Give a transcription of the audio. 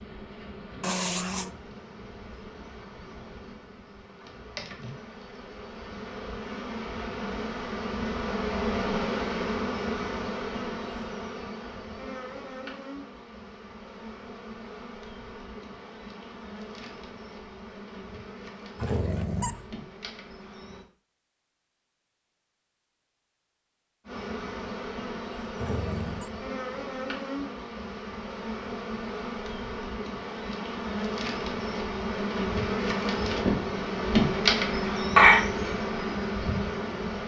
(no speech)